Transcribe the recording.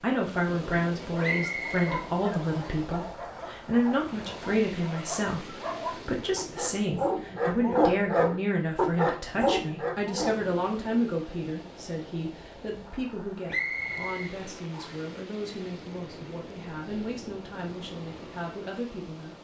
I know Farmer Brown's boy is the friend of all the little people, and I'm not much afraid of him myself, but just the same I wouldn't dare go near enough for him to touch me." "I discovered a long time ago, Peter," said he, "that the people who get on best in this world are those who make the most of what they have and waste no time wishing they could have what other people have.